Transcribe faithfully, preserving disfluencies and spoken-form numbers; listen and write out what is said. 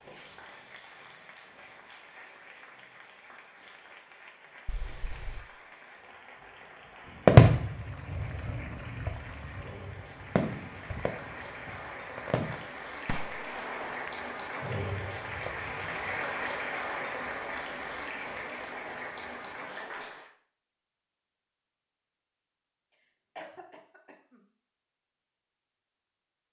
(no speech)